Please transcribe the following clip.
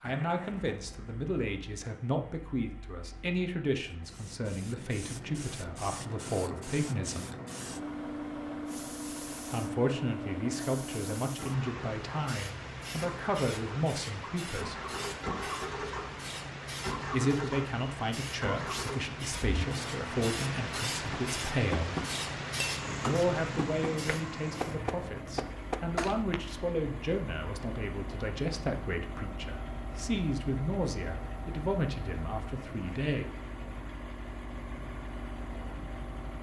I am now convinced that the Middle Ages have not bequeathed to us any traditions concerning the fate of Jupiter after the fall of paganism. Unfortunately, these sculptures are much injured by time and are covered with moss and creepers. Is it that they cannot find a church sufficiently spacious to afford an entrance into its pale? Nor have the whales any taste for the prophets, and the one which swallowed Jonah was not able to digest that great preacher. Seized with nausea, it vomited him after 3 days.